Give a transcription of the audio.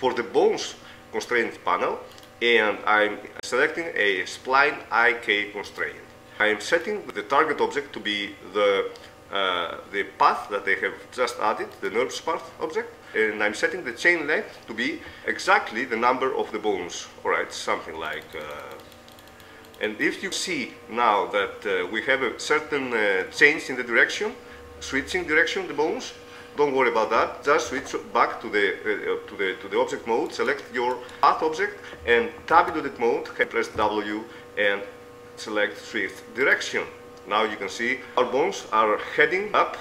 for the bones constraint panel, and I'm selecting a spline IK constraint. I'm setting the target object to be the path that I have just added, the NURBS path object, and I'm setting the chain length to be exactly the number of the bones, alright, something like... and if you see now that we have a certain change in the direction, switching direction of the bones, don't worry about that, just switch back to the object mode, select your path object, and tab into the mode, press W and select shift direction. Now you can see our bones are heading up